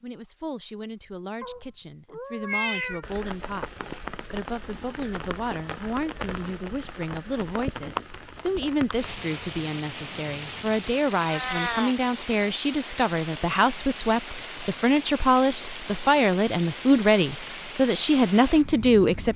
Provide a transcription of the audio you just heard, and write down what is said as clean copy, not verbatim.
When it was full she went into a large kitchen and threw them all into a golden pot. But above the bubbling of the water Houarn seemed to hear the whispering of little voices. Soon even this grew to be unnecessary, for a day arrived when, coming downstairs, she discovered that the house was swept, the furniture polished, the fire lit, and the food ready, so that she had nothing to do except